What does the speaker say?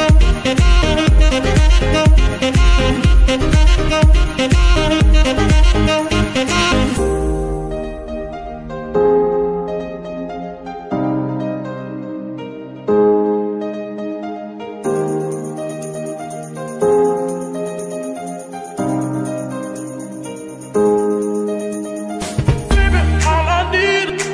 (no speech)